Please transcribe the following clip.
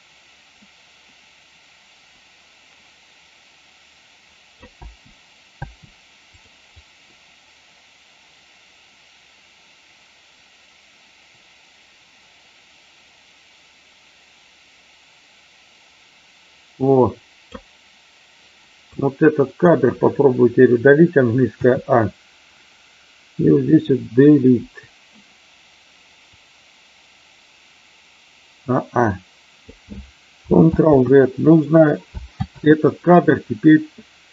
Вот. Вот этот кадр попробуйте удалить, английское А. И вот здесь вот delete. Ctrl-Z. Нужно этот кадр теперь